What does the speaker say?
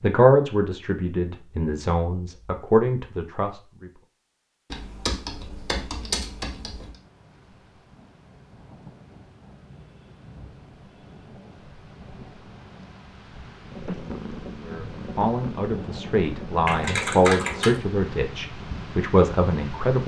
The guards were distributed in the zones according to the trust report. Falling out of the straight line followed the circular ditch, which was of an incredible